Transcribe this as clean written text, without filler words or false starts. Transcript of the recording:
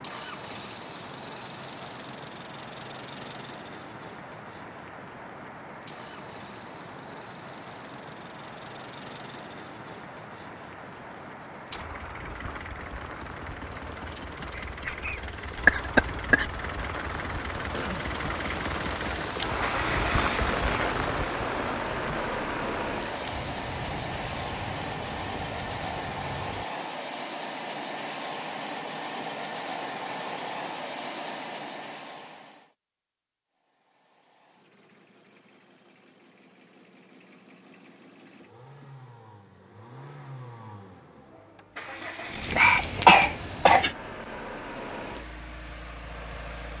(no speech)